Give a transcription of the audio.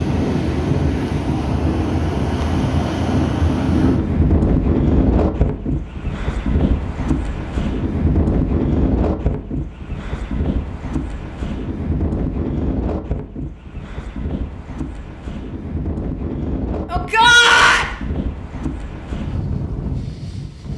Oh God!